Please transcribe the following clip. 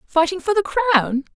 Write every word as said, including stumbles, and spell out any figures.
Fighting for the crown?